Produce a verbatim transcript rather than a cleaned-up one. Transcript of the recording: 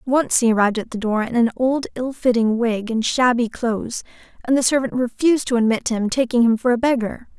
Once he arrived at the door in an old, ill-fitting wig and shabby clothes, and the servant refused to admit him, taking him for a beggar.